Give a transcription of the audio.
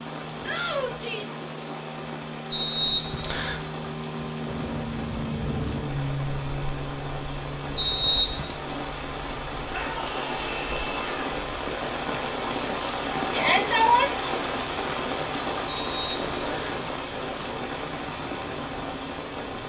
(no speech)